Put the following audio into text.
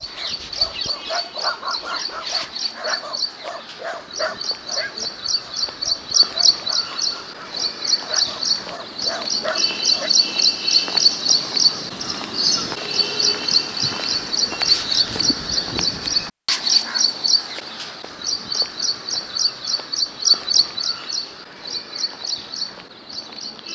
(no speech)